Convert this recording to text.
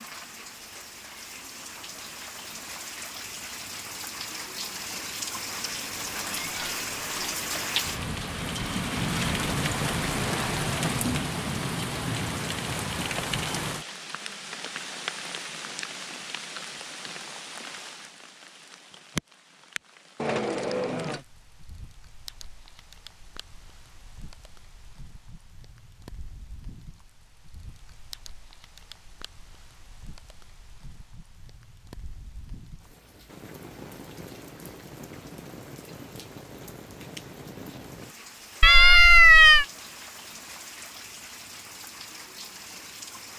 (no speech)